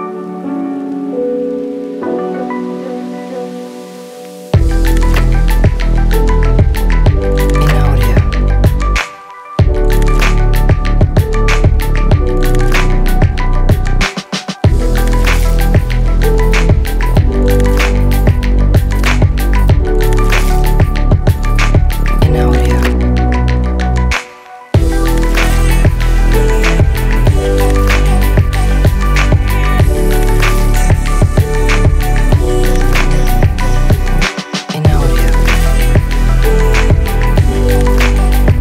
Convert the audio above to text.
(no speech)